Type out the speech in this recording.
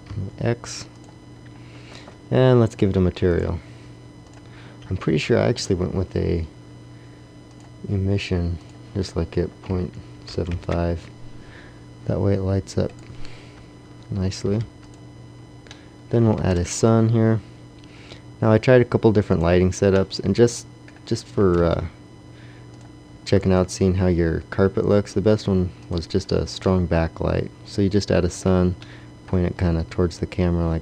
X, and let's give it a material. I'm pretty sure I actually went with a emission, just like it, 0.75. That way it lights up nicely. Then we'll add a sun here. Now I tried a couple different lighting setups, and just for checking out, seeing how your carpet looks, the best one was just a strong backlight. So you just add a sun, point it kind of towards the camera like